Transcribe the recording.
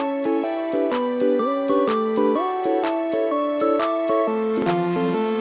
(no speech)